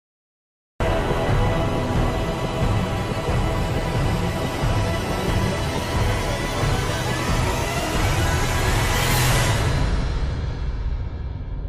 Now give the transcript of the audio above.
(no speech)